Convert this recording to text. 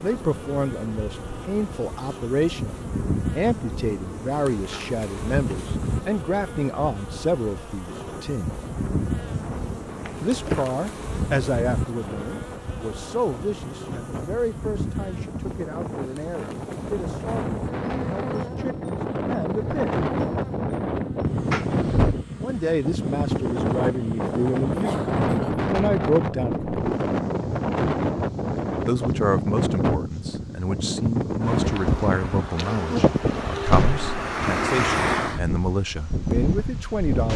They performed a most painful operation, amputating various shattered members and grafting on several feet of tin. This car, as I afterward learned, was so vicious that the very first time she took it out for an airing, it assaulted helpless chickens and the pig. One day, this master was driving me through an amusement park when I broke down completely. Those which are of most importance and which seem most to require local knowledge are commerce, taxation, and the militia. With a $20